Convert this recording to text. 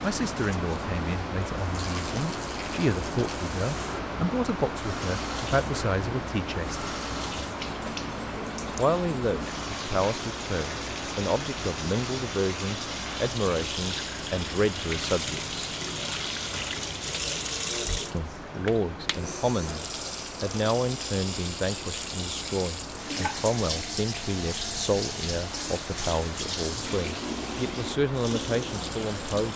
My sister-in-law came in later on in the evening, she is a thoughtful girl, and brought a box with her about the size of a tea-chest. While we looked, the palace was closed, an object of mingled aversion, admiration, and dread to his subjects. Lords and commons had now in turn been vanquished and destroyed, and Cromwell seemed to be left sole heir of the powers of all three. Yet with certain limitations still imposed